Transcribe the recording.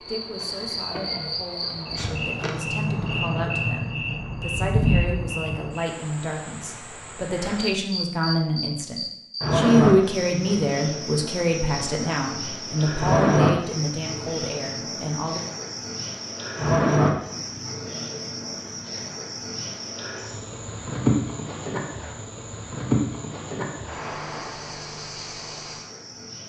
Dick was so silent and cold and measured that he was tempted to call out to him. The sight of Harry was like a light in the darkness, but the temptation was gone in an instant. She who had carried me there was carried past it now, and the pall waved in the damp cold air, and all the...